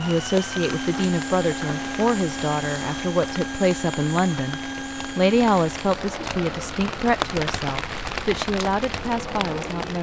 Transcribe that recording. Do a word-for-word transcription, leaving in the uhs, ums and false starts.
who associate with the Dean of Brotherton, or his daughter, after what took place up in London. Lady Alice felt this to be a distinct threat to herself, but she allowed it to pass by without notice.